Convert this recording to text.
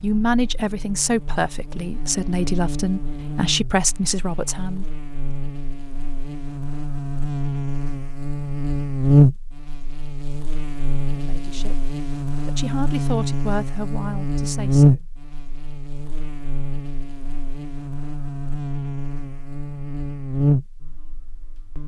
"You manage everything so perfectly," said Lady Lufton, as she pressed Mrs. Roberts' hand. Ladyship, but she hardly thought it worth her while to say so.